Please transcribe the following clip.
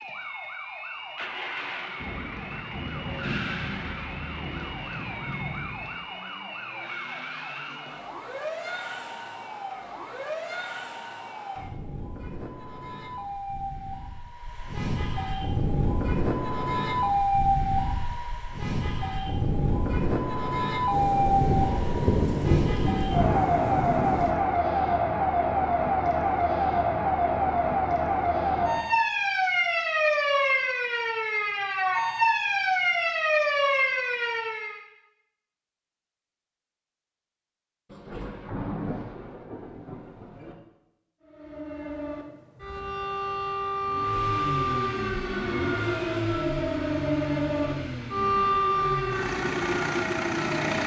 (no speech)